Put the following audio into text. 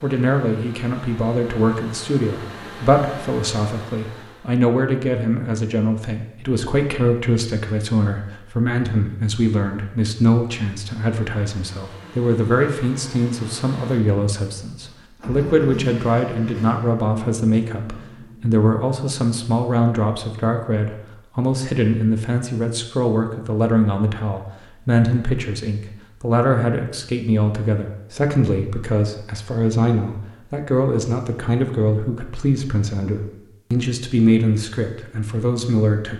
Ordinarily, he cannot be bothered to work at the studio, but, philosophically, I know where to get him as a general thing. It was quite characteristic of its owner, for Manton, as we learned, missed no chance to advertise himself. They were the very faint stains of some other yellow substance, a liquid which had dried and did not rub off as the makeup, and there were also some small round drops of dark red, almost hidden in the fancy red scrollwork of the lettering on the towel, Manton Pictures ink. The latter had escaped me altogether. Secondly, because, as far as I know, that girl is not the kind of girl who could please Prince Andrew. Changes to be made in the script, and for those Miller took